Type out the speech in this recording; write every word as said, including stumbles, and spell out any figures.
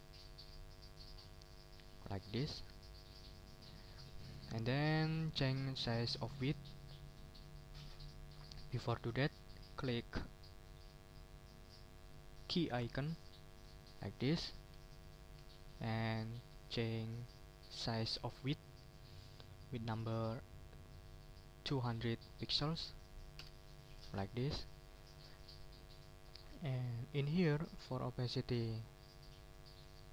like this, and then change size of it. Before do that, click key icon like this and change size of width with number two hundred pixels like this. And in here for opacity,